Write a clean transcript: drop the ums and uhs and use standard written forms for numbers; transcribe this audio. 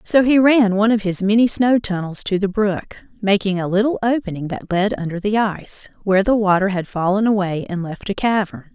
So he ran one of his many snow tunnels to the brook, making a little opening that led under the ice, where the water had fallen away and left a cavern.